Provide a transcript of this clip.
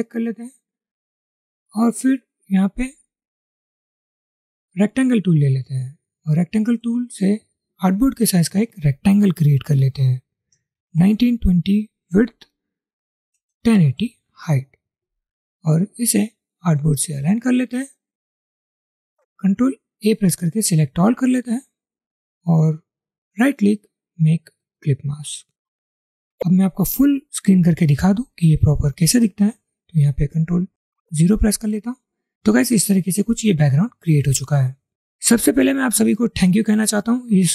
कर लेते हैं और फिर यहाँ पे रेक्टेंगल टूल ले लेते हैं और रेक्टेंगल टूल से आर्टबोर्ड के साइज का एक रेक्टेंगल क्रिएट कर लेते हैं। 1920 विड्थ, 1080 हाइट और इसे आर्टबोर्ड से अलाइन कर लेते हैं। कंट्रोल A प्रेस करके सिलेक्ट ऑल कर लेते हैं और right click make clip mask. अब मैं आपको फुल स्क्रीन करके दिखा दूं कि ये प्रॉपर कैसे दिखता है। तो यहाँ पे कंट्रोल 0 प्रेस कर लेता हूँ। तो गाइस इस तरीके से कुछ ये बैकग्राउंड क्रिएट हो चुका है। सबसे पहले मैं आप सभी को थैंक यू कहना चाहता हूँ इस